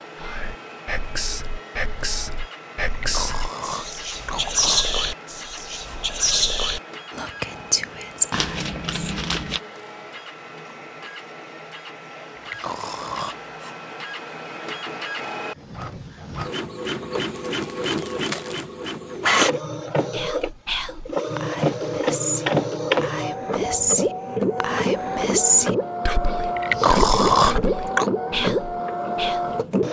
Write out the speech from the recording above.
Hex. Just look into its eyes. I miss you.